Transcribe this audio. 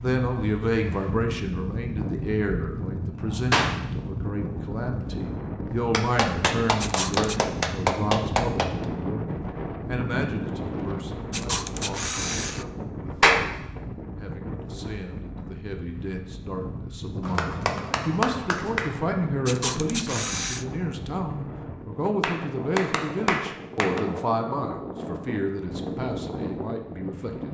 Then only a vague vibration remained in the air, like the presentiment of a great calamity. The old miner turned in the direction where the bronze bubble had been working. An imaginative person might have thought that he chuckled with having her descend into the heavy, dense darkness of the mine. "You must report your finding her at the police office in the nearest town, or go with her to the very village, or within 5 miles, for fear that its capacity might be reflected